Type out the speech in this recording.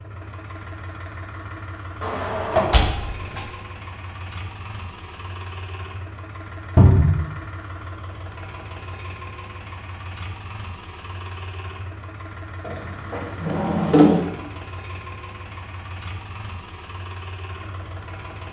(no speech)